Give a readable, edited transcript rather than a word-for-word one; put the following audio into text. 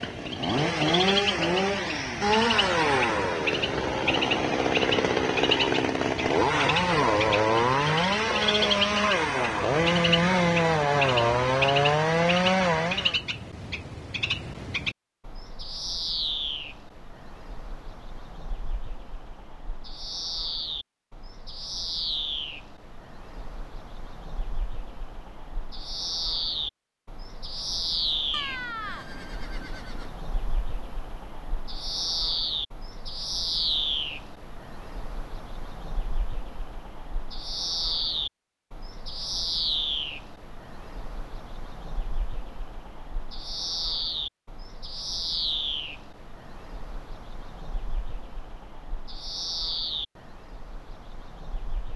(no speech)